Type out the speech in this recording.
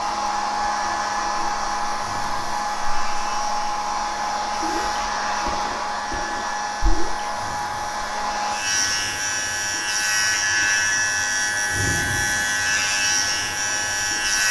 (no speech)